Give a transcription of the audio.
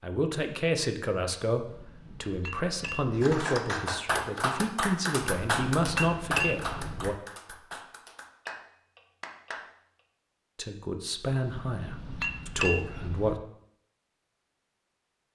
I will take care, said Carrasco, to impress upon the author of the history that if he prints it again, he must not forget what a good span higher of talk and what